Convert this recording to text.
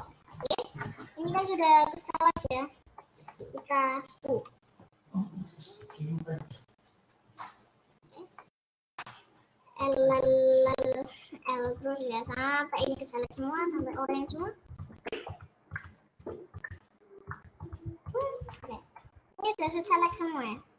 Ini kan sudah pesawat ya. Kita L terus ya sampai ini ke select semua, sampai orange semua. Oke. Ini udah select semua ya.